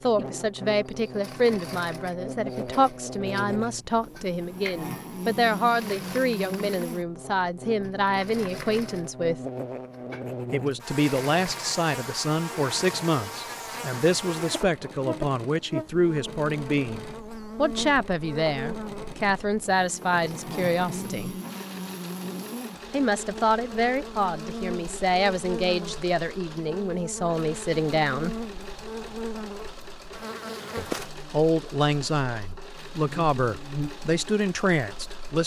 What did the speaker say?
Thorpe is such a very particular friend of my brother's that if he talks to me, I must talk to him again. But there are hardly 3 young men in the room besides him that I have any acquaintance with. It was to be the last sight of the son for 6 months, and this was the spectacle upon which he threw his parting beam. What chap have you there? Catherine satisfied his curiosity. He must have thought it very odd to hear me say I was engaged the other evening when he saw me sitting down. Old Lang Syne, Le Cobber, they stood entranced,